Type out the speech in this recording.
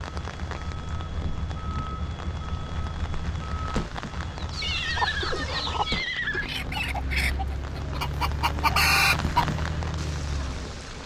(no speech)